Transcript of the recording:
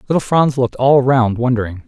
Little Franz looked all around, wondering.